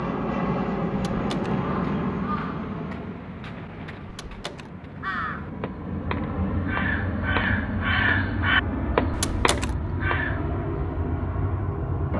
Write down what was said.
(no speech)